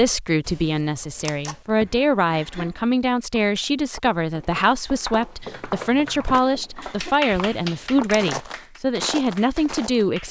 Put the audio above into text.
This grew to be unnecessary, for a day arrived when coming downstairs she discovered that the house was swept, the furniture polished, the fire lit, and the food ready, so that she had nothing to do except